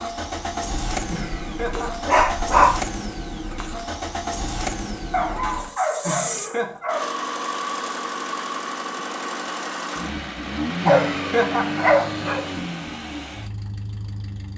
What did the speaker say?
(no speech)